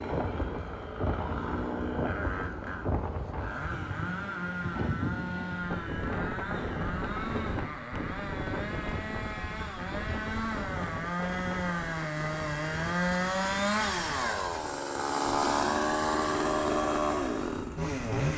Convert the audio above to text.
(no speech)